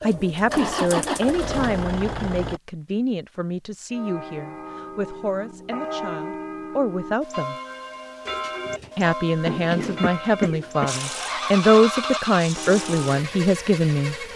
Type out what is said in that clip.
I'd be happy, sir, at any time when you can make it convenient for me to see you here, with Horace and the child, or without them. Happy in the hands of my heavenly Father, and those of the kind earthly one he has given me.